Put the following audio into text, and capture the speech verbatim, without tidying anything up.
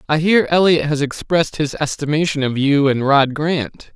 I hear Elliot has expressed his estimation of you and Rod Grant.